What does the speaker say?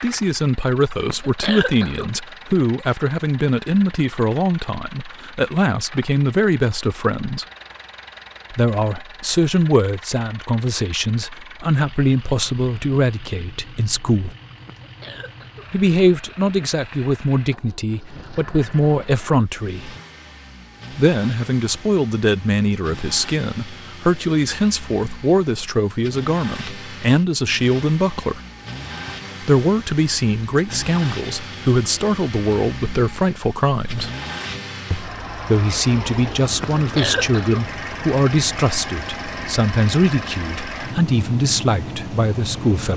Theseus and Pirithous were two Athenians who, after having been at enmity for a long time, at last became the very best of friends. There are certain words and conversations unhappily impossible to eradicate in school. He behaved not exactly with more dignity, but with more effrontery. Then, having despoiled the dead man-eater of his skin, Hercules henceforth wore this trophy as a garment, and as a shield and buckler. There were to be seen great scoundrels who had startled the world with their frightful crimes. Though he seemed to be just one of those children who are distrusted, sometimes ridiculed, and even disliked by their schoolfellows.